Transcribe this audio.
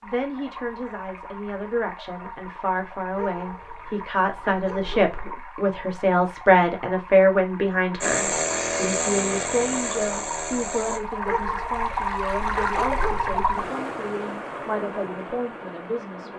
Then he turned his eyes in the other direction, and far, far away, he caught sight of the ship with her sails spread and a fair wind behind her. The stranger, who for anything that Mrs. Fontaine or anybody else would say to the contrary, might have had an appointment, a business